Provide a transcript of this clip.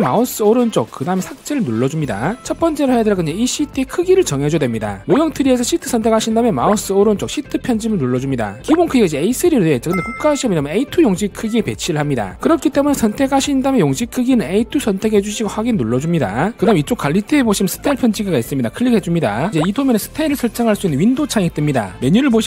마우스 오른쪽 그 다음에 삭제를 눌러줍니다. 첫 번째로 해야 될 건 이 시트의 크기를 정해줘야 됩니다. 모형 트리에서 시트 선택하신 다음에 마우스 오른쪽 시트 편집을 눌러줍니다. 기본 크기가 이제 A3로 되어 있죠. 근데 국가시험이라면 A2 용지 크기에 배치를 합니다. 그렇기 때문에 선택하신 다음에 용지 크기는 A2 선택해주시고 확인 눌러줍니다. 그 다음 이쪽 관리탭에 보시면 스타일 편집기가 있습니다. 클릭해줍니다. 이제 이 도면에 스타일을 설정할 수 있는 윈도우 창이 뜹니다. 메뉴를 보시면